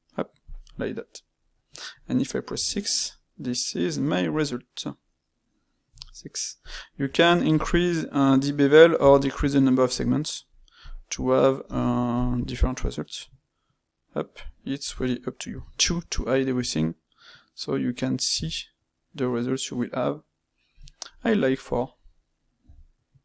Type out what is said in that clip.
up, like that. And if I press 6, this is my result. 6. You can increase the bevel or decrease the number of segments to have different results. Up, it's really up to you. 2 to hide everything, so you can see the results you will have. I like 4.